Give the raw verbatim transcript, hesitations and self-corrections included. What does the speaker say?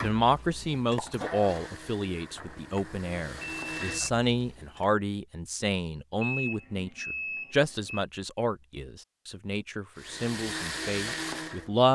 Democracy most of all affiliates with the open air, is sunny and hearty and sane only with nature, just as much as art is, of nature for symbols and faith, with love